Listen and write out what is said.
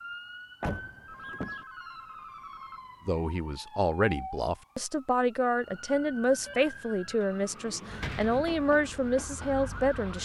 Though he was already bluffed. The bodyguard attended most faithfully to her mistress and only emerged from Mrs. Hale's bedroom to